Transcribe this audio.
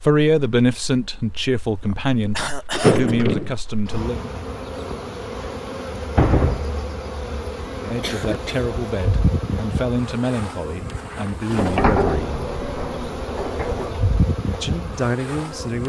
Faria, the beneficent and cheerful companion with whom he was accustomed to live. The edge of that terrible bed, and fell into melancholy and gloomy reverie. Kitchen, dining room, sitting room.